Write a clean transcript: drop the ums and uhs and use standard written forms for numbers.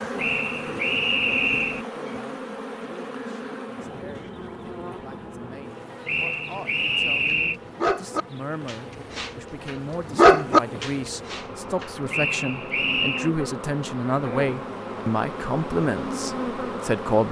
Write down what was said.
Murmur, which became more distinct by degrees, stopped reflection and drew his attention another way. "My compliments," said Colby.